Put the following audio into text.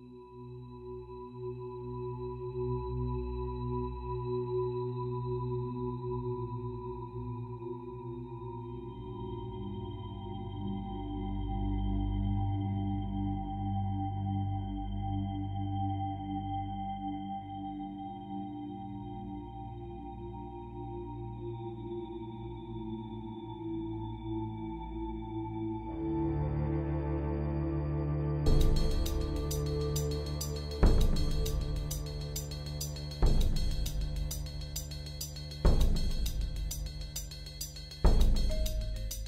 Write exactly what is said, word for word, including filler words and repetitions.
(no speech)